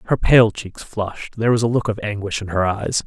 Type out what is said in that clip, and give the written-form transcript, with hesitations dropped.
Her pale cheeks flushed. There was a look of anguish in her eyes.